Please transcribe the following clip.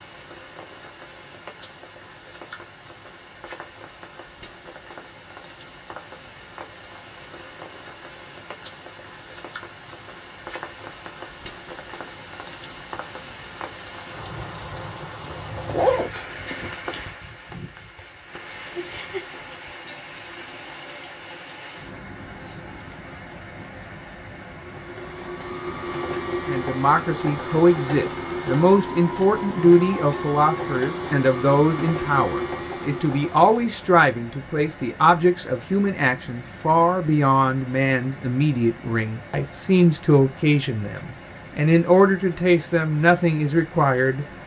And democracy coexist. The most important duty of philosophers and of those in power is to be always striving to place the objects of human actions far beyond man's immediate range. Life seems to occasion them, and in order to taste them nothing is required